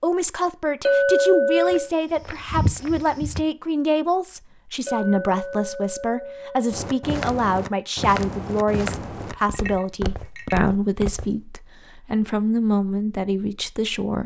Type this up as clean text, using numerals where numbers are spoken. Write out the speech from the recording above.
"Oh, Miss Cuthbert, did you really say that perhaps you would let me stay at Green Gables?" she said in a breathless whisper, as if speaking aloud might shatter the glorious possibility. Ground with his feet, and from the moment that he reached the shore